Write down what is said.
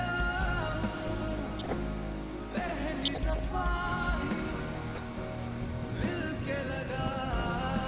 (no speech)